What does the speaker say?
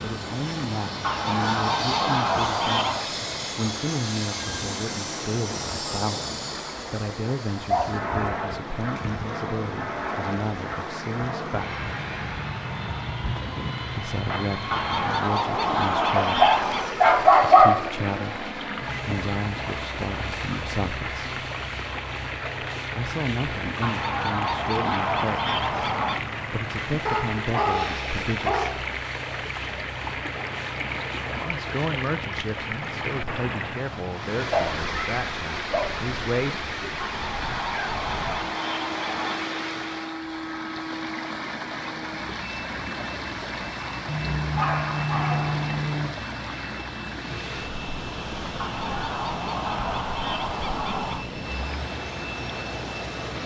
Serotonin, ya, semangat gitu ceritanya. Mungkin wanita tersebut itu atau Terlebih bancu itu pasukan invisible karena berhasil sebab bisa lihat dia juga mensukai Steve Jobs majalah Stars and Sockets. Asal nonton ini akan sulit menebak. Bercerita tentang Douglas prodigious. Yes, going merchant ships, and so pray be careful of their secrets at that time. Please wait.